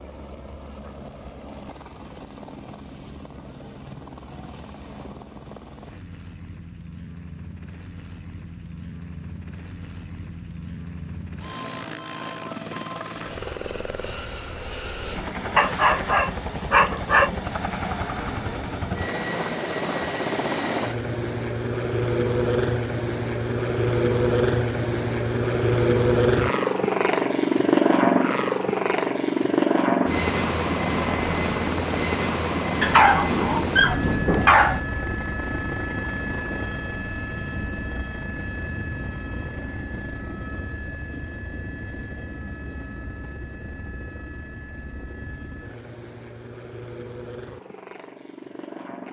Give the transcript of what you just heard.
(no speech)